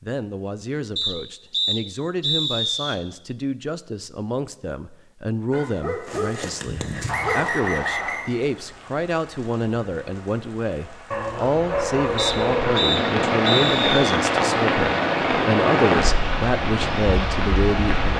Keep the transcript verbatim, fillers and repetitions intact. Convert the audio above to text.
Then the wazirs approached, and exhorted him by signs to do justice amongst them, and rule them righteously. After which, the apes cried out to one another and went away, all save a small party which remained in presence to serve him, and others that which led to the wady